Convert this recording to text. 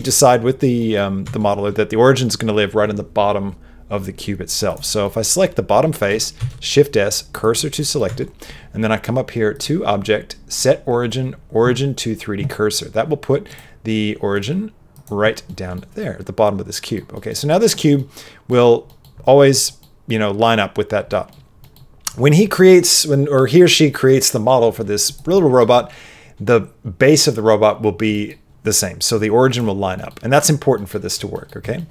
decide with the modeler that the origin is going to live right in the bottom of the cube itself. So if I select the bottom face, Shift S, cursor to selected, and then I come up here to Object, Set Origin, Origin to 3D Cursor. That will put the origin right down there at the bottom of this cube. Okay, so now this cube will always, you know, line up with that dot. When he or she creates the model for this little robot, the base of the robot will be the same. So the origin will line up, and that's important for this to work, okay?